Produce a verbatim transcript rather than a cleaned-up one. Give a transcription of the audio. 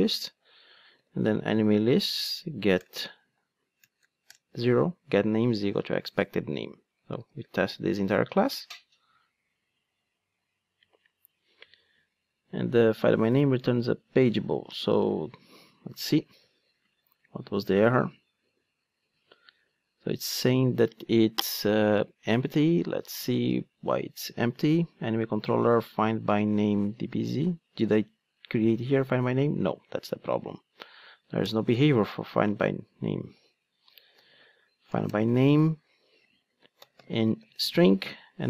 list, and then enemy list get zero, get name is equal to expected name. So we test this entire class, and the find my name returns a pageable. So let's see what was the error. So it's saying that it's uh, empty. Let's see why it's empty. Enemy controller find by name D B Z. Did I create here find by name? No, that's the problem. There is no behavior for find by name. Find by name in string, and